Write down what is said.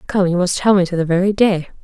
coming was tell me to the very day.